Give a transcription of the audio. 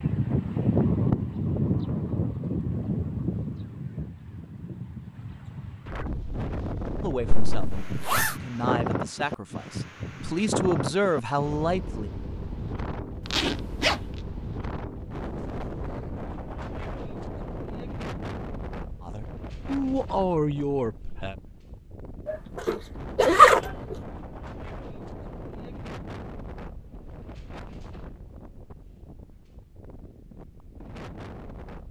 Away from himself, connive at the sacrifice, pleased to observe how lightly Father, who are your pet?